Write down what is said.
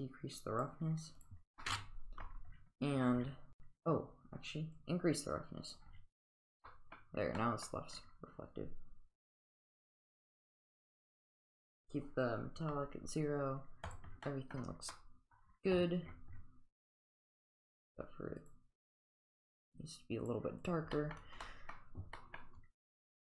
decrease the roughness, and actually increase the roughness. There, now it's less reflective. Keep the metallic at 0. Everything looks good, except for it needs to be a little bit darker.